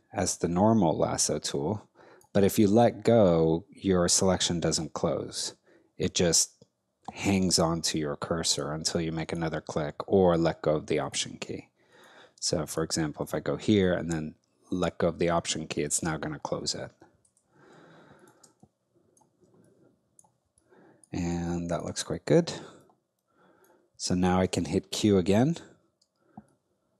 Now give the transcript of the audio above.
as the normal lasso tool, but if you let go, your selection doesn't close. It just hangs onto your cursor until you make another click or let go of the Option key. So for example, if I go here and then let go of the Option key, it's now going to close it. And that looks quite good. So now I can hit Q again,